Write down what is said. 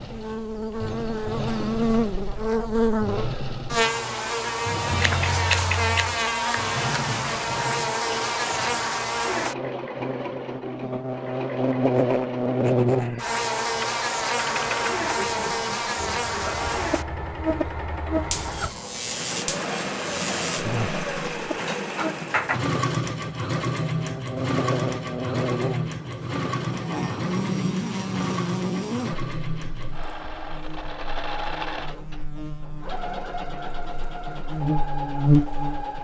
(no speech)